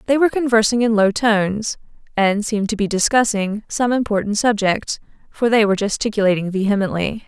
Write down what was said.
They were conversing in low tones, and seemed to be discussing some important subject, for they were gesticulating vehemently.